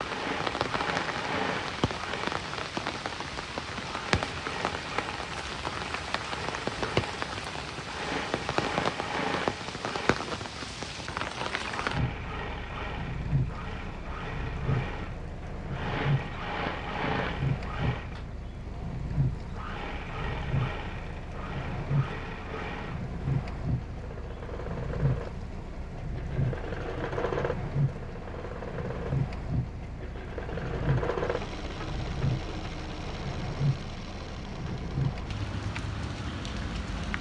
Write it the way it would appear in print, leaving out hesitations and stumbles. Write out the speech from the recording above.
(no speech)